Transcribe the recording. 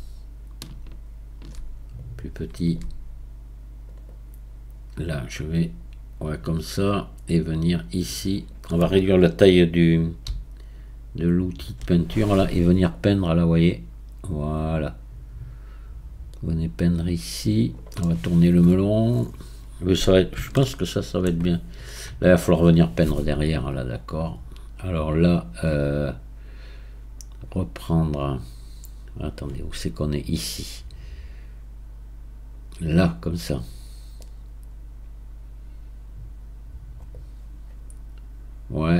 plus petit. Là, je vais comme ça et venir ici. On va réduire la taille de l'outil de peinture là et venir peindre là, vous voyez. Voilà. Venez peindre ici. On va tourner le melon. Ça va être, je pense que ça va être bien. Là, il va falloir venir peindre derrière, là, d'accord. Alors là, reprendre. Attendez, où c'est qu'on est ici? Là, comme ça. Ouais,